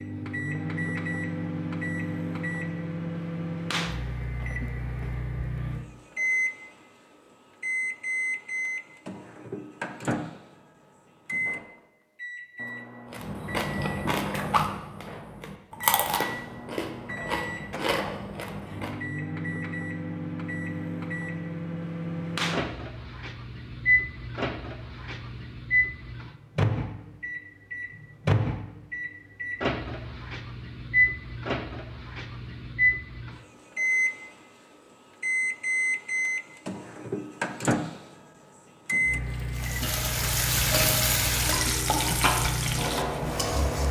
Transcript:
(no speech)